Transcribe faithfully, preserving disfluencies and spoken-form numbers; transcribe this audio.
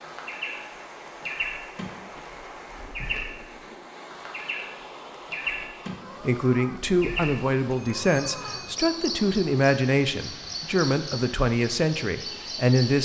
Including two unavoidable descents, struck the Teuton imagination, German of the twentieth century, and in this